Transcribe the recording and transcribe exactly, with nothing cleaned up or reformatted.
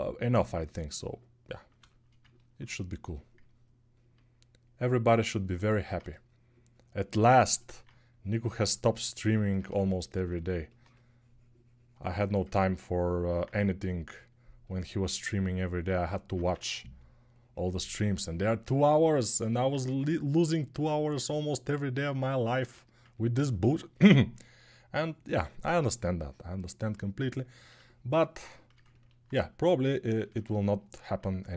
uh, enough, I think. So yeah, it should be cool. Everybody should be very happy. At last, Nico has stopped streaming almost every day. I had no time for uh, anything when he was streaming every day. I had to watch all the streams, and they are two hours, and I was losing two hours almost every day of my life with this boot. And yeah, I understand that. I understand completely. But yeah, probably uh, it will not happen anymore.